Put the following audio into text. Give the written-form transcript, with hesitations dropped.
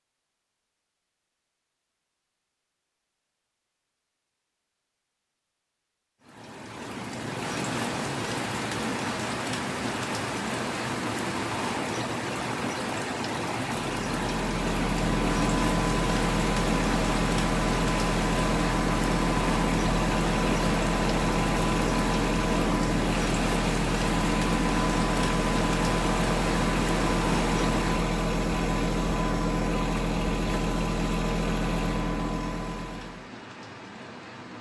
(no speech)